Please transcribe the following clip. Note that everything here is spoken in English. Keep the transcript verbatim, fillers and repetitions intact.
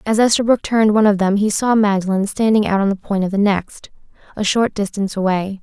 As Esterbrook turned one of them, he saw Magdalene standing out on the point of the next, a short distance away.